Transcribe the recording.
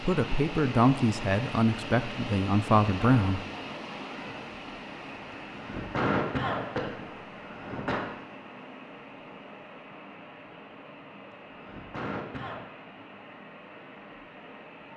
Put a paper donkey's head unexpectedly on Father Brown.